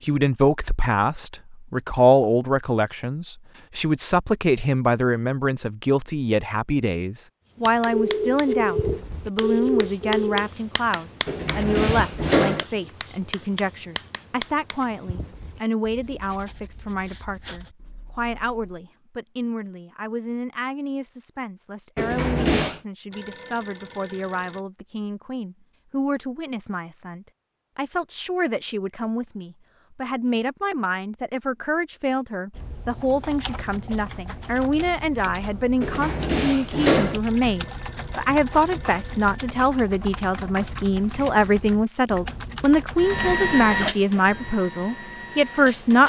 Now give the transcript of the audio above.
He would invoke the past, recall old recollections. She would supplicate him by the remembrance of guilty yet happy days. While I was still in doubt, the balloon was again wrapped in clouds, and we were left with blank face and to conjectures. I sat quietly, and awaited the hour fixed for my departure. Quiet outwardly, but inwardly I was in an agony of suspense lest Arowhen's absence should be discovered before the arrival of the king and queen, who were to witness my ascent. I felt sure that she would come with me, but had made up my mind that if her courage failed her, the whole thing should come to nothing. Arowhena and I had been in constant communication through her maid, but I had thought it best not to tell her the details of my scheme till everything was settled. When the queen told his majesty of my proposal, he at first not